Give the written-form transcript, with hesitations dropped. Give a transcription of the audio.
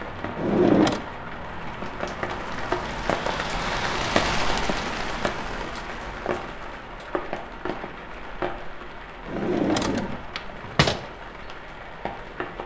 (no speech)